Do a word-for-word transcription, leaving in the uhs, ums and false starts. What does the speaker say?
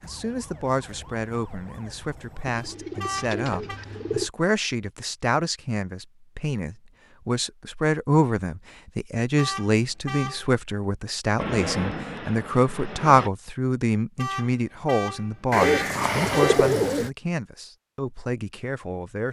As soon as the bars were spread open and the Swifter passed and set up, a square sheet of the stoutest canvas, painted, was spread over them, the edges laced to the Swifter with the stout lacing, and the crowfoot toggled through the intermediate holes in the bars, reinforced by the holes in the canvas. So plaguey careful of their